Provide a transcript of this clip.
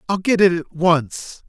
I'll get it at once.